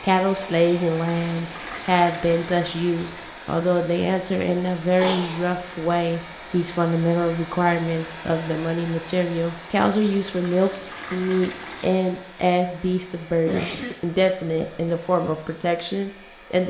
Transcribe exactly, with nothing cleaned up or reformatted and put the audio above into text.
cattle, slaves, and land have been thus used. Although they answer in a very rough way these fundamental requirements of the money material. Cows are used for milk, meat, and as beasts of burden, indefinite in the form of protection and